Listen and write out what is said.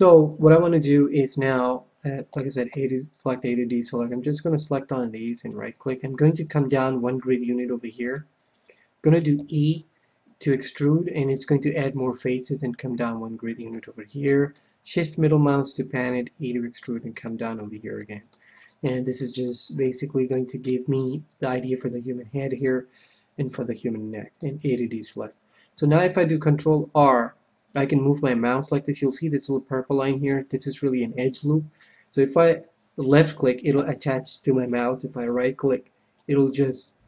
So what I want to do is now, like I said, select A to D select. I'm just going to select on these and right click. I'm going to come down one grid unit over here. I'm going to do E to extrude, and it's going to add more faces and come down one grid unit over here. Shift middle mouse to pan it, E to extrude, and come down over here again. And this is just basically going to give me the idea for the human head here and for the human neck, and A to D select. So now if I do Control R, I can move my mouse like this. You'll see this little purple line here. This is really an edge loop. So if I left click, it'll attach to my mouse. If I right click, it'll just